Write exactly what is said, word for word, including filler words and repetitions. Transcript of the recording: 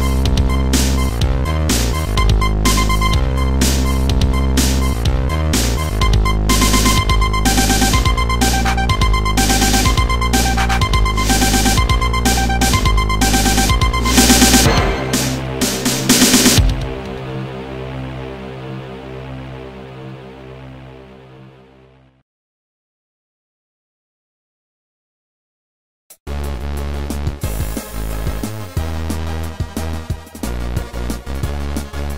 (no speech)